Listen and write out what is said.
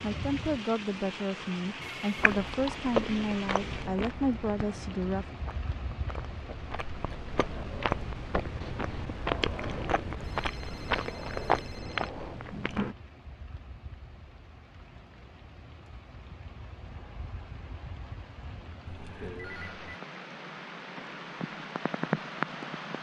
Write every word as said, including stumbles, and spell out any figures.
My temper got the better of me, and for the first time in my life, I let my brother see the rough.